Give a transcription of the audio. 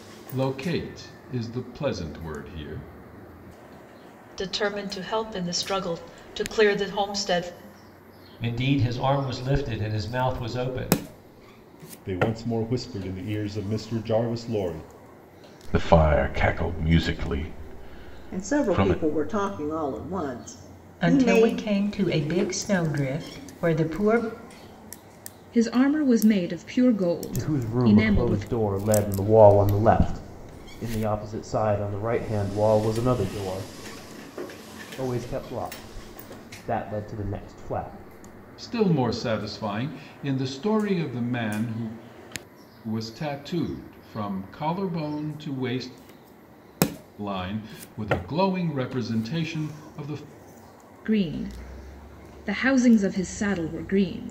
Locate is the pleasant word here. Determined to help in the struggle to clear the homestead. Indeed, his arm was lifted and his mouth was open. They once more whispered in the ears of Mr. Jarvis Lorry. The fire cackled musically. And several people were talking all at once. Until we came to a big snowdrift where the poor... His armor was made of pure gold. To whose room a closed door led in the wall on the left. In the opposite side on the right-hand wall was another door. Always kept locked. That led to the next flat. Still more satisfying in the story of the man who was tattooed from collarbone to waistline with a glowing representation of the green. The housings of his saddle were green.